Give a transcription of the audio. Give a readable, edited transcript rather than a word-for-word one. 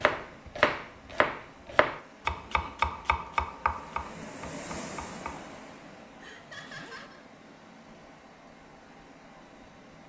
(no speech)